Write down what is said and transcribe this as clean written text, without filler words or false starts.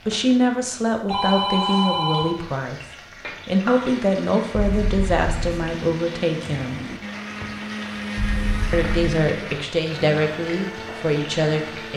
But she never slept without thinking of Willie Price and hoping that no further disaster might overtake him. If these are exchanged directly for each other